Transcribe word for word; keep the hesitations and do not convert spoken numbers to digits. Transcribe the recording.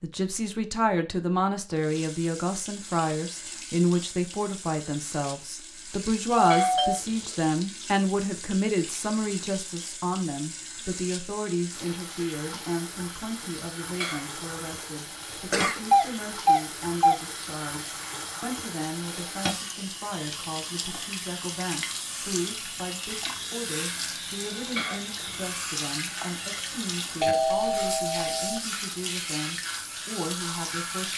The gypsies retired to the monastery of the Augustin friars, in which they fortified themselves. The bourgeois besieged them and would have committed summary justice on them, but the authorities interfered, and some twenty of the vagrants were arrested. They refused their mercy and were discharged. Went to them with a Franciscan friar called Le Petit Jacobin, who, by bishop's order, delivered an earnest address to them, and excommunicated all those who had anything to do with them, or who had their first